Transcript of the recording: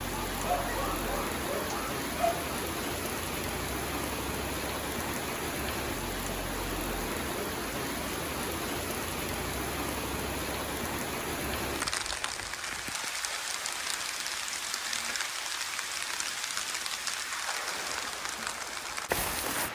(no speech)